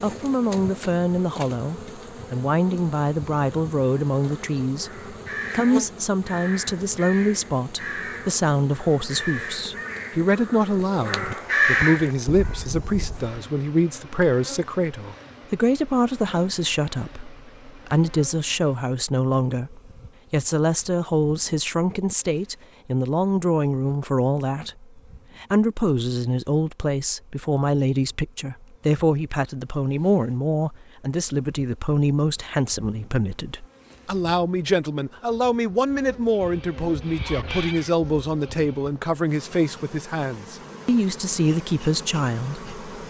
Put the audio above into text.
Up from among the fern in the hollow, and winding by the bridle road among the trees, comes sometimes to this lonely spot the sound of horses' hoofs. He read it not aloud, but moving his lips as a priest does when he reads the prayers Secreto. The greater part of the house is shut up, and it is a show house no longer. Yet Sir Leicester holds his shrunken state in the long drawing-room for all that, and reposes in his old place before my lady's picture. Therefore he patted the pony more and more, and this liberty the pony most handsomely permitted. "Allow me, gentlemen, allow me 1 minute more," interposed Mitya, putting his elbows on the table and covering his face with his hands. He used to see the keeper's child,